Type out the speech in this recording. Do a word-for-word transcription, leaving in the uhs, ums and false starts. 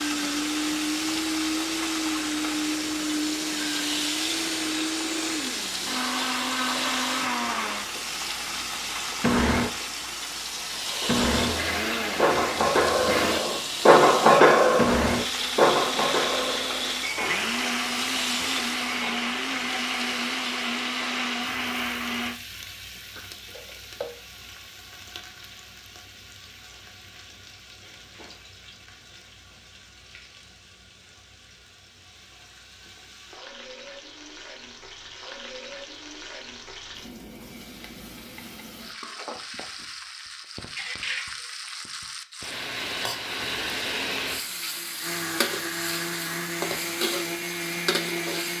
(no speech)